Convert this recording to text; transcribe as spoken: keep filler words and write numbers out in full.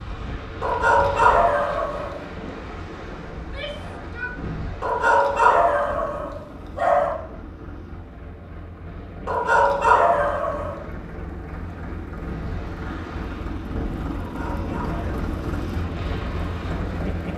(no speech)